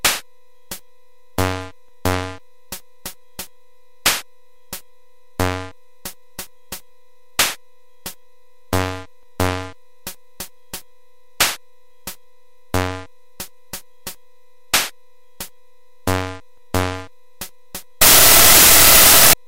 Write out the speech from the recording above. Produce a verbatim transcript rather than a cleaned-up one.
(no speech)